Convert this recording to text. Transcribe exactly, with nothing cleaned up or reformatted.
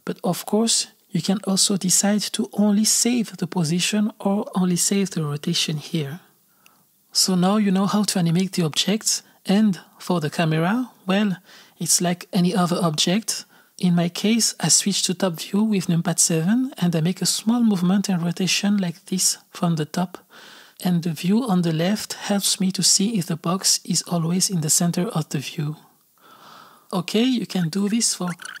But of course, you can also decide to only save the position or only save the rotation here. So now you know how to animate the objects, and for the camera, well, it's like any other object. In my case, I switch to top view with numpad seven and I make a small movement and rotation like this from the top. And the view on the left helps me to see if the box is always in the center of the view. Okay, you can do this for